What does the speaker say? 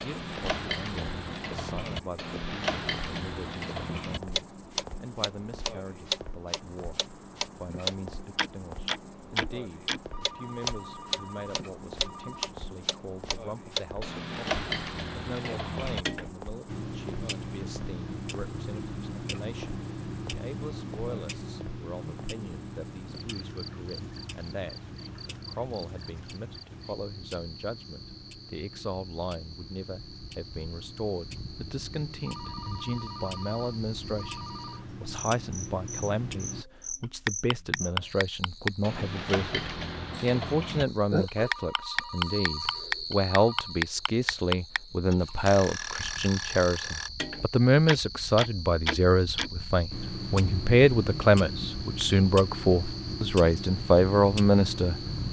The silent by the and by the miscarriages of the late war, by no means extinguished. Indeed, the few members who made up what was contemptuously called the rump of the household have no more claim than the militant chief to be esteemed representatives of the nation. The ablest royalists were of opinion that these views were correct, and that, if Cromwell had been permitted to follow his own judgment, the exiled line would never have been restored. The discontent engendered by maladministration was heightened by calamities which the best administration could not have averted. The unfortunate Roman Catholics, indeed, were held to be scarcely within the pale of Christian charity. But the murmurs excited by these errors were faint, when compared with the clamours which soon broke forth, was raised in favour of a minister